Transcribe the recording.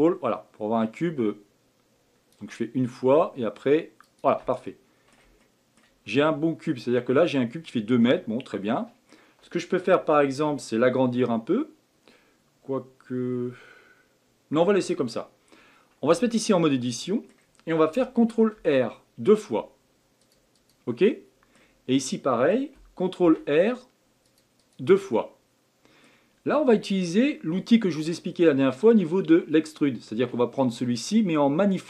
Voilà, pour avoir un cube. Donc je fais une fois et après, voilà, parfait. J'ai un bon cube, c'est-à-dire que là j'ai un cube qui fait 2 mètres, bon très bien. Ce que je peux faire par exemple, c'est l'agrandir un peu. Quoique... Non, on va laisser comme ça. On va se mettre ici en mode édition et on va faire CTRL-R 2 fois. Ok? Et ici pareil, CTRL-R 2 fois. Là, on va utiliser l'outil que je vous expliquais la dernière fois au niveau de l'extrude. C'est-à-dire qu'on va prendre celui-ci, mais en